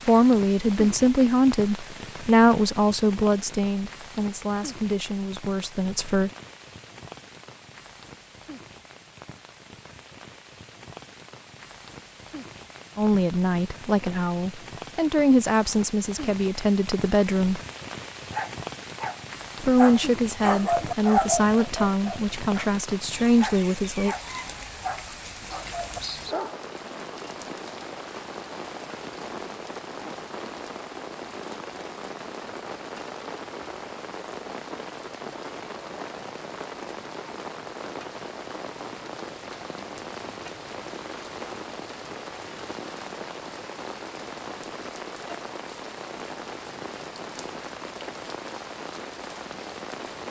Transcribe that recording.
Formerly it had been simply haunted, now it was also blood-stained, and its last condition was worse than its first. Only at night, like an owl, and during his absence Mrs. Kebby attended to the bedroom. Berwin shook his head, and with a silent tongue, which contrasted strangely with his late